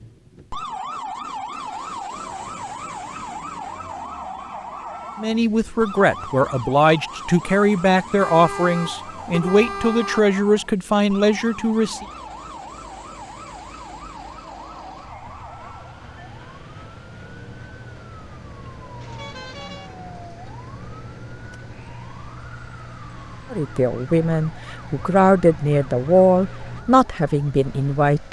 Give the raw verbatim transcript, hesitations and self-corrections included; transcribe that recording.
Many with regret were obliged to carry back their offerings and wait till the treasurers could find leisure to receive. Majority of women who crowded near the wall, not having been invited